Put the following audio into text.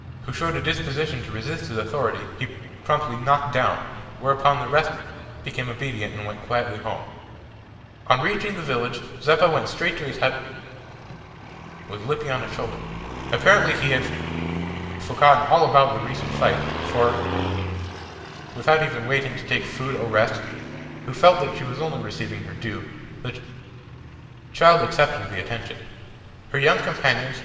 who showed a disposition to resist his authority, he promptly knocked down, whereupon the rest became obedient and went quietly home. On reaching the village, Zeppa went straight to his hut with Lippy on his shoulder. Apparently he had forgotten all about the recent fight, for, without even waiting to take food or rest, who felt that she was only receiving her due, the child accepted the attention. Her young companions,